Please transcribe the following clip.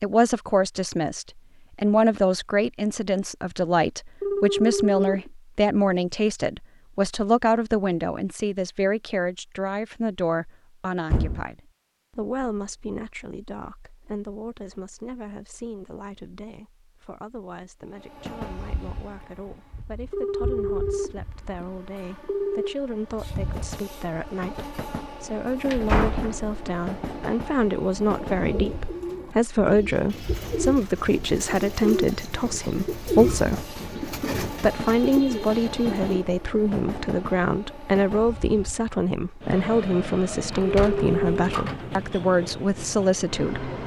It was, of course, dismissed, and one of those great incidents of delight which Miss Milner that morning tasted was to look out of the window and see this very carriage drive from the door unoccupied. The well must be naturally dark, and the waters must never have seen the light of day, for otherwise the magic charm might not work at all. But if the Tottenhots slept there all day, the children thought they could sleep there at night. So Ojo lowered himself down, and found it was not very deep. As for Ojo, some of the creatures had attempted to toss him also, but finding his body too heavy, they threw him to the ground, and a row of the imps sat on him, and held him from assisting Dorothy in her battle. Back the words with solicitude.